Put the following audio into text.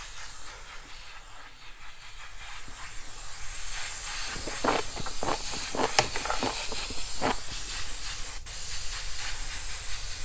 (no speech)